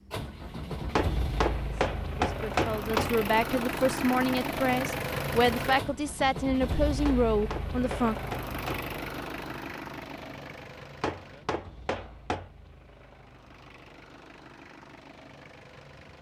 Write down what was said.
Whisper told us Rebecca the first morning at press, where the faculty sat in an opposing row on the front.